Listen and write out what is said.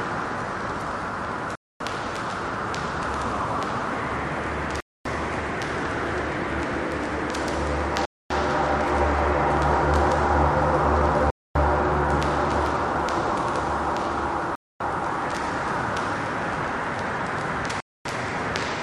(no speech)